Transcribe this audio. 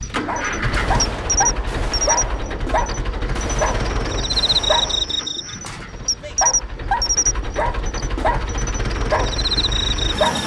(no speech)